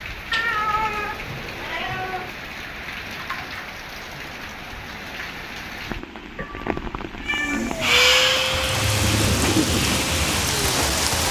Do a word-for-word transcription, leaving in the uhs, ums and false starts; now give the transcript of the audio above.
(no speech)